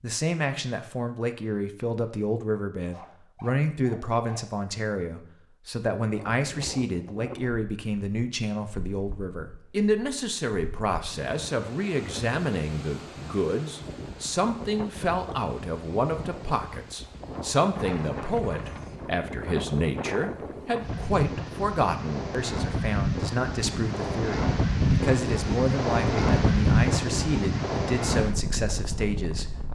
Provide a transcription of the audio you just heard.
The same action that formed Lake Erie filled up the old riverbed, running through the province of Ontario, so that when the ice receded, Lake Erie became the new channel for the old river. In the necessary process of re-examining the goods, something fell out of one of the pockets, something the poet, after his nature, had quite forgotten. Sources are found does not disprove the theory, because it is more than likely that when the ice receded, it did so in successive stages,